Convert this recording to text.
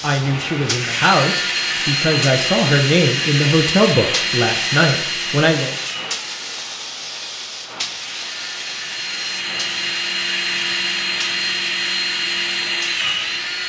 I knew she was in the house because I saw her name in the hotel book last night when I went.